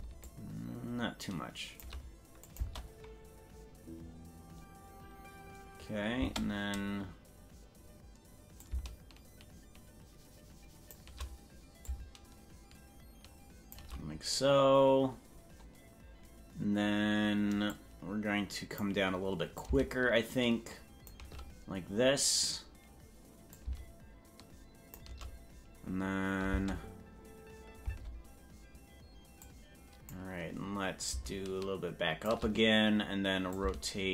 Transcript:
Not too much. Okay, and then... like so. And then we're going to come down a little bit quicker, I think. Like this. And then... alright, and let's do a little bit back up again, and then rotate